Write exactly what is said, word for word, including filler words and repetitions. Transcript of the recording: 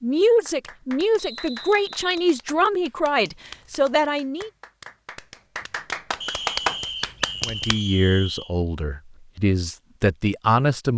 Music, music, the great Chinese drum, he cried, so that I need... Twenty years older. It is that the honest